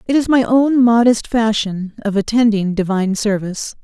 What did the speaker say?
It is my own modest fashion of attending divine service.